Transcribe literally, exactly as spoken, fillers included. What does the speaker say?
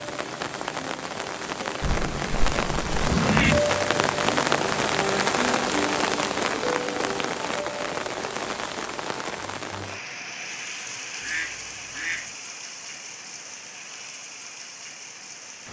(no speech)